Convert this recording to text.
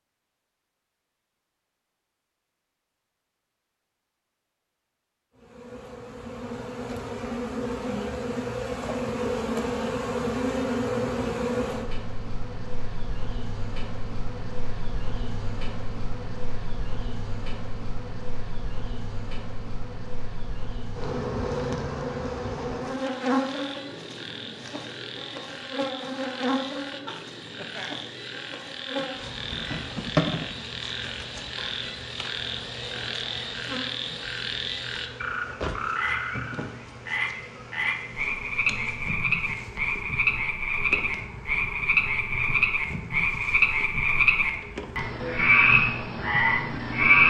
(no speech)